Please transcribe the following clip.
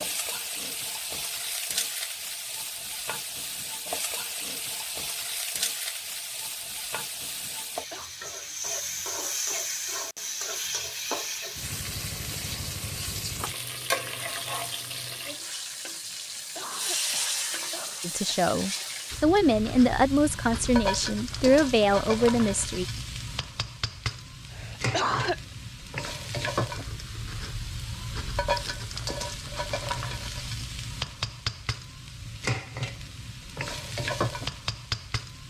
To show. The women, in the utmost consternation, threw a veil over the mystery.